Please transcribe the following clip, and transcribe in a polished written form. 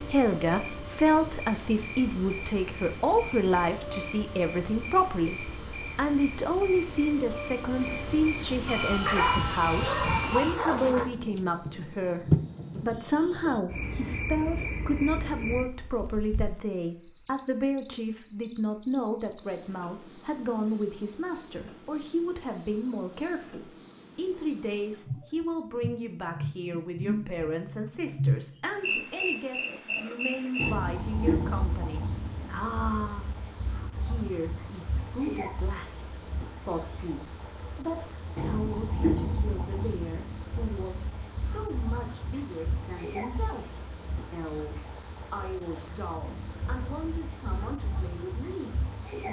Helga felt as if it would take her all her life to see everything properly, and it only seemed a second since she had entered the house when her baby came up to her. But somehow his spells could not have worked properly that day, as the bear chief did not know that Redmouth had gone with his master, or he would have been more careful. In 3 days he will bring you back here with your parents and sisters, and any guests you may invite in your company. Ah, here is food at last, thought he. But how was he to kill the bear, who was so much bigger than himself? Oh, I was dull and wanted someone to play with me.